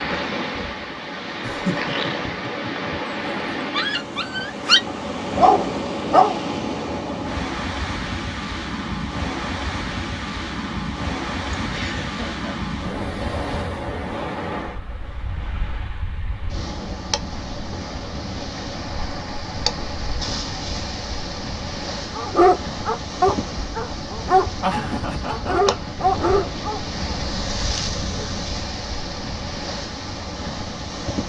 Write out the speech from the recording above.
(no speech)